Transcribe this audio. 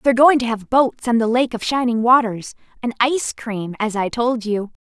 They're going to have boats on the Lake of Shining Waters, and ice cream, as I told you.